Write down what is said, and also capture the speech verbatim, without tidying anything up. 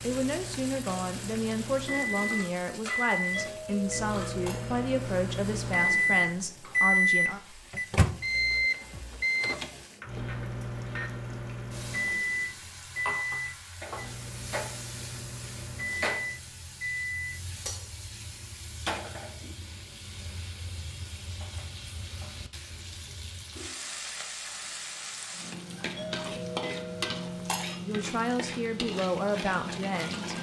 They were no sooner gone than the unfortunate Laudonnière was gladdened in solitude by the approach of his fast friends, Ottigny and Arthur. Your trials here below are about to end.